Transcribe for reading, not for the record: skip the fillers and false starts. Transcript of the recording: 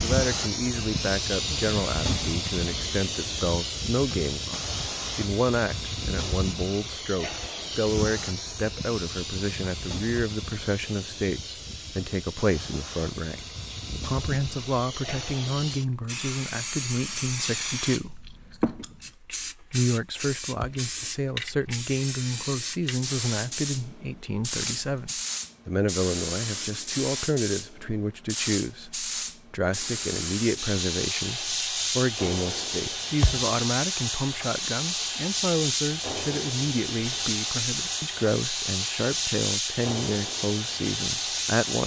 The latter can easily back up general ASCII to an extent that spells no game loss. In one act, and at one bold stroke, Delaware can step out of her position at the rear of the procession of states and take a place in the front rank. Comprehensive law protecting non-game birds was enacted in 1862. New York's first law against the sale of certain game during closed seasons was enacted in 1837. The men of Illinois have just two alternatives between which to choose: drastic and immediate preservation, or a gameless state. Use of automatic and pump shotguns and silencers should immediately be prohibited. Grouse and sharp-tailed 10-year closed seasons at once.